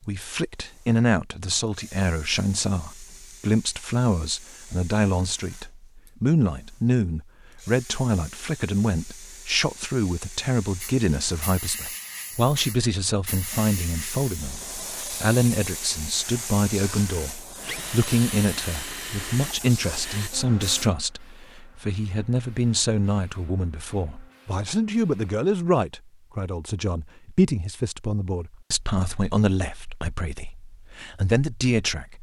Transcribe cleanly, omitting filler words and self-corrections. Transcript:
We flicked in and out of the salty air of Chainsa, glimpsed flowers and a Dailon street. Moonlight, noon, red twilight flickered and went, shot through with the terrible giddiness of hyperspace. While she busied herself in finding and folding them, Alan Edrickson stood by the open door, looking in at her with much interest and some distrust, for he had never been so nigh to a woman before. "Why, isn't you, but the girl is right," cried old Sir John, beating his fist upon the board. "This pathway on the left, I pray thee, and then the deer track,